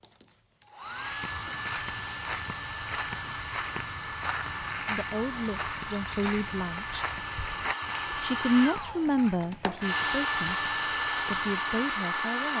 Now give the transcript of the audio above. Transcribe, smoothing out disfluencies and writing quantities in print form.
The old looks were wholly blank. She could not remember that he had spoken, that he had bade her farewell.